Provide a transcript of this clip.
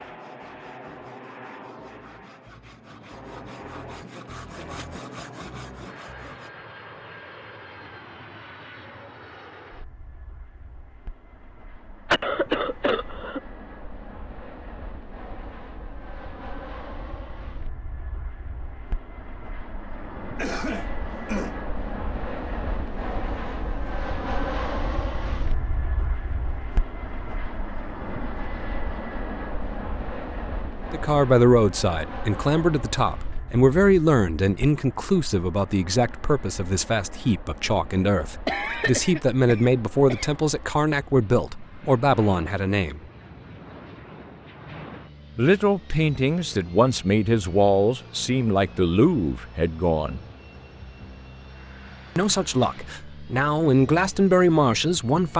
Car by the roadside and clambered at the top, and were very learned and inconclusive about the exact purpose of this vast heap of chalk and earth, this heap that men had made before the temples at Karnak were built, or Babylon had a name. Little paintings that once made his walls seem like the Louvre had gone. No such luck. Now, in Glastonbury marshes, one found